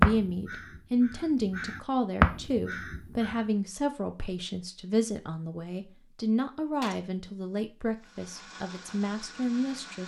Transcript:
Viamede, intending to call there too, but having several patients to visit on the way, did not arrive until the late breakfast of its master and mistress